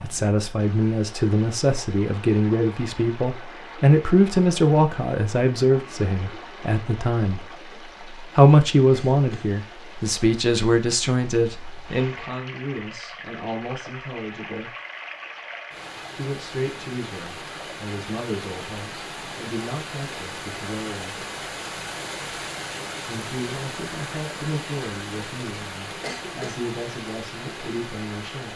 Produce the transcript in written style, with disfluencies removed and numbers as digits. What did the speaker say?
It satisfied me as to the necessity of getting rid of these people, and it proved to Mr. Walcott, as I observed to him at the time, how much he was wanted here. The speeches were disjointed, incongruous, and almost intelligible. He went straight to his room, at his mother's old house, and did not practice with Gloria. And he was not put my head in the door with me, as he was addressing anything in the shop.